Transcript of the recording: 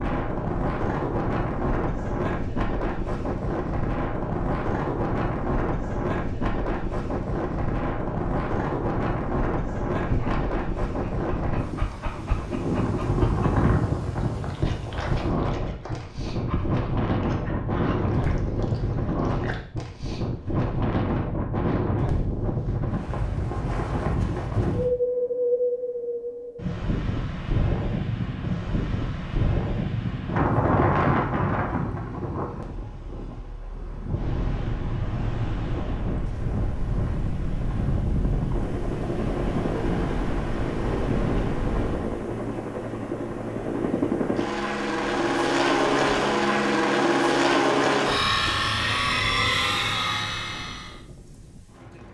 (no speech)